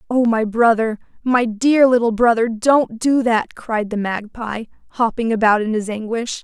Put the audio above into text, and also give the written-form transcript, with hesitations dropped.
"Oh, my brother, my dear little brother, don't do that," cried the magpie, hopping about in his anguish.